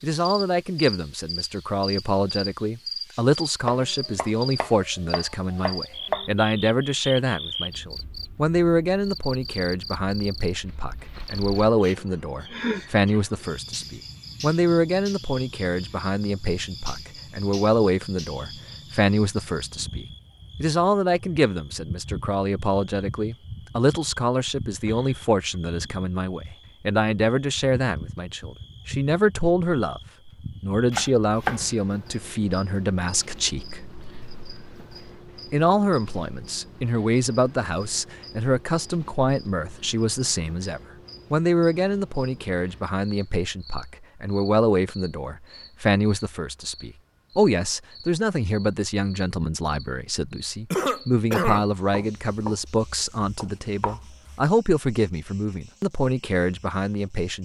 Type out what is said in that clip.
"It is all that I can give them," said Mr. Crawley apologetically. "A little scholarship is the only fortune that has come in my way, and I endeavored to share that with my children." When they were again in the pony carriage behind the impatient Puck, and were well away from the door, Fanny was the first to speak. "It is all that I can give them," said Mr. Crawley apologetically. "A little scholarship is the only fortune that has come in my way, and I endeavored to share that with my children." She never told her love, nor did she allow concealment to feed on her damask cheek. In all her employments, in her ways about the house, and her accustomed quiet mirth, she was the same as ever. When they were again in the pony carriage behind the impatient Puck, and were well away from the door, Fanny was the first to speak. "Oh yes, there's nothing here but this young gentleman's library," said Lucy, moving a pile of ragged, cupboardless books onto the table. "I hope you'll forgive me for moving them." The pony carriage behind the impatient